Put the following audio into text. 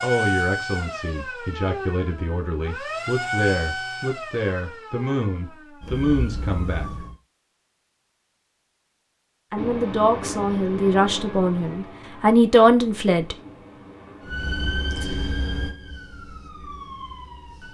Oh, Your Excellency, ejaculated the orderly. Look there, the moon. The moon's come back. And when the dogs saw him, they rushed upon him, and he turned and fled.